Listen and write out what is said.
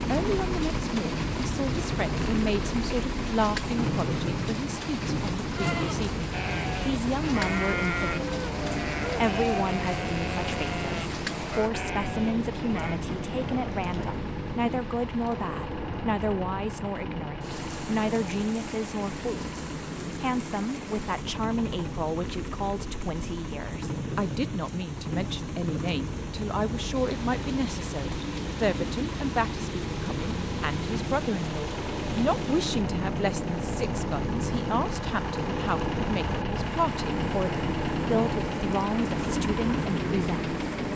Only on the next morning he saw his friend and made some sort of laughing apology for his heat on the previous evening. These young men were insignificant. Every one has seen such faces, poor specimens of humanity taken at random, neither good nor bad, neither wise nor ignorant, neither geniuses nor fools. Handsome, with that charming April which is called 20 years. I did not mean to mention any name till I was sure it might be necessary. Theberton and Battersby were coming, and his brother-in-law. Not wishing to have less than 6 guns, he asked Hampton how he could make up his party for a day filled with throngs of students and grisettes.